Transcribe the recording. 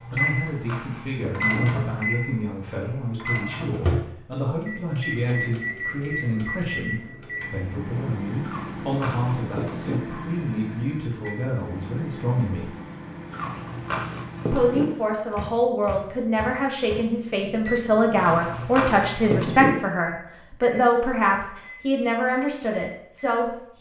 I don't have a decent figure, and I was a bad-looking young fellow, I was pretty sure, and the hope that I should be able to create an impression, favourable I knew, on the heart of that supremely beautiful girl was very strong in me. The opposing force of a whole world could never have shaken his faith in Priscilla Gower or touched his respect for her, but though perhaps he had never understood it, so